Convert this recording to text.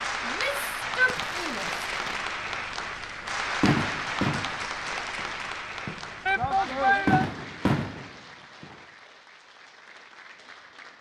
Mr. Penis.